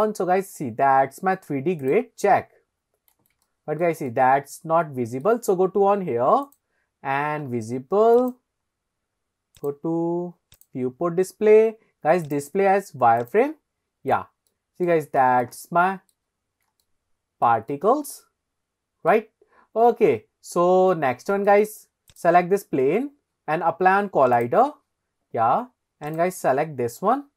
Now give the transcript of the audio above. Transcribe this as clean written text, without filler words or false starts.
So guys, see, that's my 3D grade check. But guys, see, that's not visible. So go to on here and visible. Go to viewport display. Guys, display as wireframe. Yeah. See guys, that's my particles. Right. Okay. So next one guys, select this plane and apply on collider. Yeah. And guys, select this one